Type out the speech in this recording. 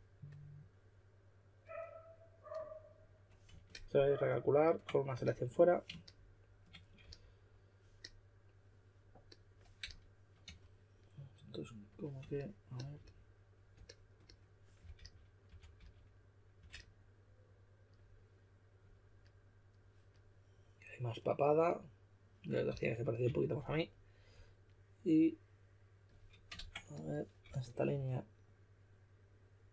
Se va a recalcular con una selección fuera. Esto es como que... A ver. Hay más papada. Ya decía que se parecía un poquito más a mí. Y... A ver, esta línea...